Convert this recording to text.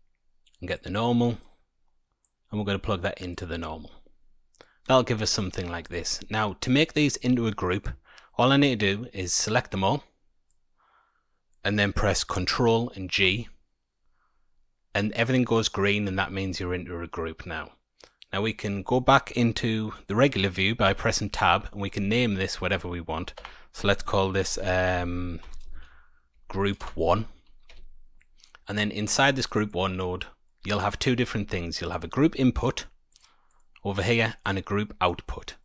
and get the normal, and we're going to plug that into the normal. That'll give us something like this. Now, to make these into a group, all I need to do is select them all and then press Ctrl and G, and everything goes green, and that means you're into a group now. Now we can go back into the regular view by pressing Tab, and we can name this whatever we want. So let's call this Group 1. And then inside this Group 1 node, you'll have two different things. You'll have a group input over here and a group output.